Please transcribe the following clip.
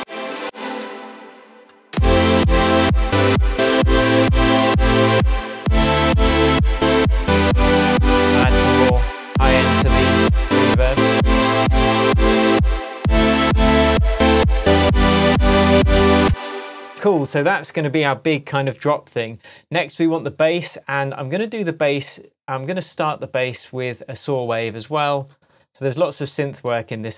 Cool, so that's going to be our big kind of drop thing. Next we want the bass, and I'm going to do the bass, I'm going to start the bass with a saw wave as well. So there's lots of synth work in this